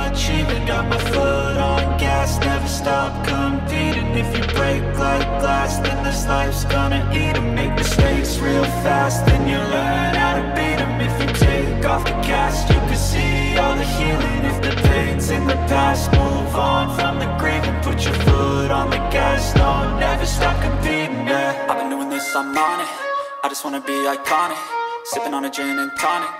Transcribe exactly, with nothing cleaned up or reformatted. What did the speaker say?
Even got my foot on gas, never stop competing. If you break like glass, then this life's gonna eat 'em. Make mistakes real fast, then you learn how to beat 'em. If you take off the cast, you can see all the healing. If the pain's in the past, move on from the grave and put your foot on the gas. No, never stop competing, yeah. I've been doing this, I'm on it. I just wanna be iconic. Sipping on a gin and tonic.